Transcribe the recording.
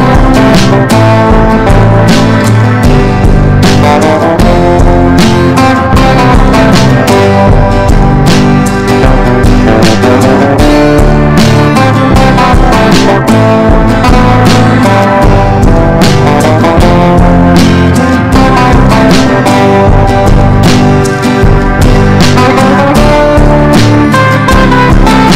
(no speech)